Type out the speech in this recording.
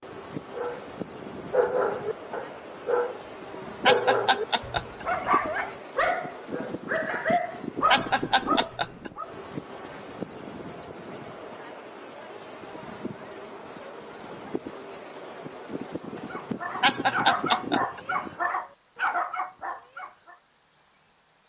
(no speech)